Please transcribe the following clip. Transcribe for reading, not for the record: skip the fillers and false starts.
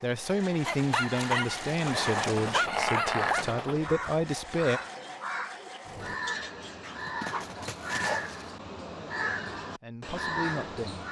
There are so many things you don't understand, Sir George, said T. X. tardily, that I despair. And possibly not then.